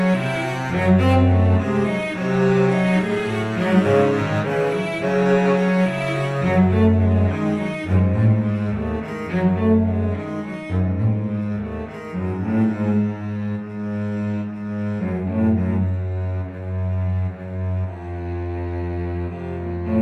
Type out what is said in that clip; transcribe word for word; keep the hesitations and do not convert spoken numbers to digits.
(no speech)